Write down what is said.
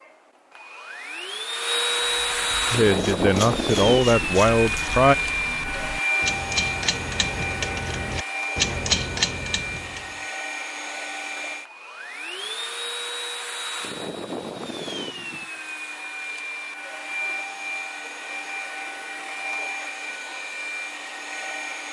Did they not get all that wild cry?